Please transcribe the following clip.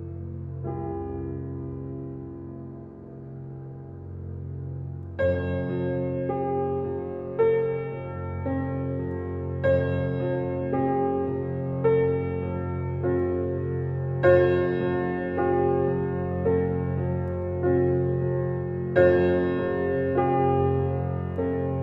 (no speech)